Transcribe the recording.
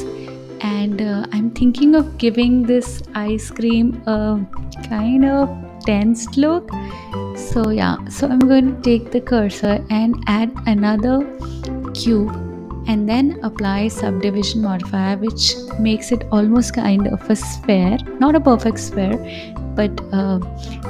and I'm thinking of giving this ice cream a kind of tensed look. So yeah, so I'm going to take the cursor and add another cube and then apply subdivision modifier, which makes it almost kind of a sphere, not a perfect sphere, but